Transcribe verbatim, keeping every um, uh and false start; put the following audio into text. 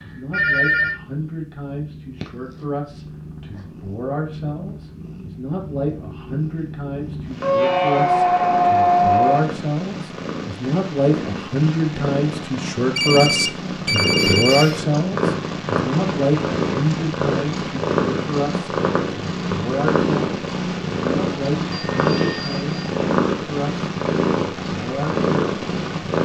Not life a hundred times too short for us to bore ourselves? Is not life a hundred times too short for us to bore ourselves? Is not life a hundred times too short for us to bore ourselves? Is not life a hundred times too short for us to bore ourselves? Is not life a hundred times too short for us to bore ourselves?